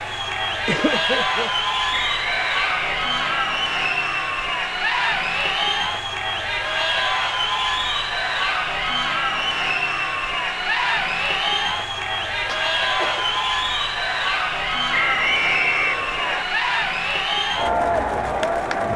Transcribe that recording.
(no speech)